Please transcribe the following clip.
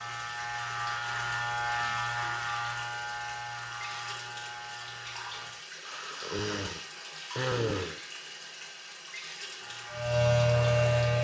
(no speech)